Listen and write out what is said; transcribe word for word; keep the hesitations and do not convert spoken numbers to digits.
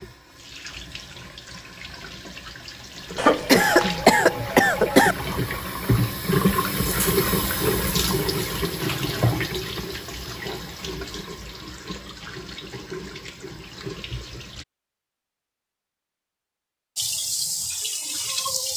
(no speech)